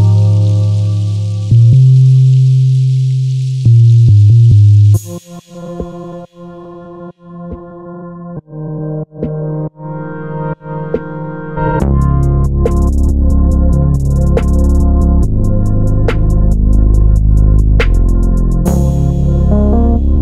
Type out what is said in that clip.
(no speech)